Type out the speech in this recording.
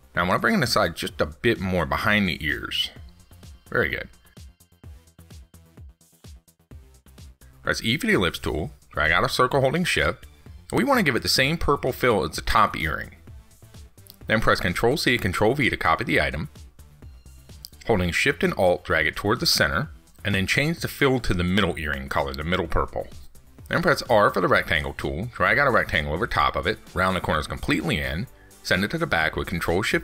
Now I want to bring the side just a bit more behind the ears. Very good. Press E for the ellipse tool, drag out a circle holding shift, and we want to give it the same purple fill as the top earring. Then press Ctrl C, Ctrl V to copy the item. Holding Shift and Alt, drag it toward the center, and then change the fill to the middle earring color, the middle purple. Then press R for the rectangle tool, drag out a rectangle over top of it, round the corners completely in, send it to the back with Ctrl Shift